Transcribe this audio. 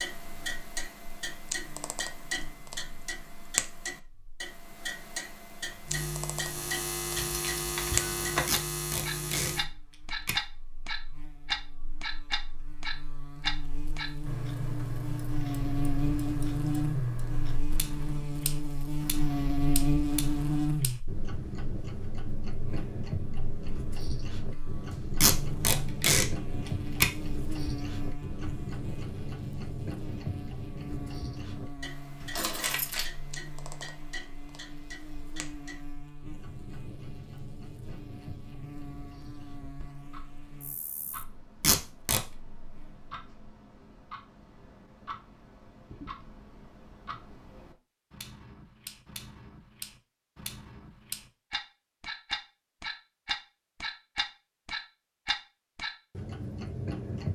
(no speech)